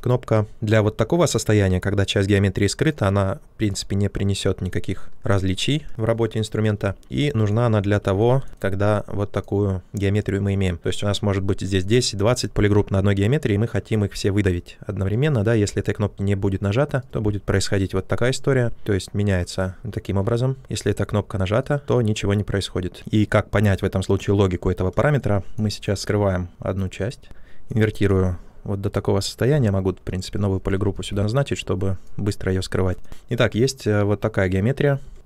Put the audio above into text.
Кнопка для вот такого состояния, когда часть геометрии скрыта, она, в принципе, не принесет никаких различий в работе инструмента. И нужна она для того, когда вот такую геометрию мы имеем. То есть у нас может быть здесь 10-20 полигрупп на одной геометрии, и мы хотим их все выдавить одновременно, да, если эта кнопка не будет нажата, то будет происходить вот такая история, то есть меняется таким образом. Если эта кнопка нажата, то ничего не происходит. И как понять в этом случае логику этого параметра, мы сейчас скрываем одну часть, инвертирую вот до такого состояния, могу, в принципе, новую полигруппу сюда назначить, чтобы быстро ее скрывать. Итак, есть вот такая геометрия.